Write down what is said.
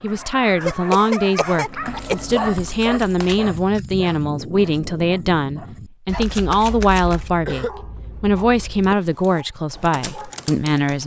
He was tired with a long day's work, and stood with his hand on the mane of one of the animals, waiting till they had done, and thinking all the while of Barbaik, when a voice came out of the gorge close by. "What manner is